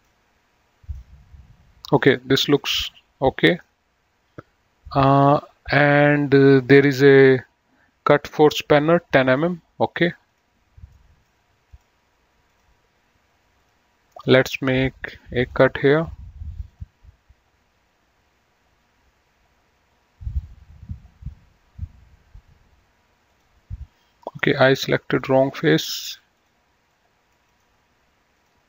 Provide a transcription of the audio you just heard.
Okay, this looks okay. And there is a cut for spanner 10 mm. Okay, let's make a cut here. Okay, I selected wrong face.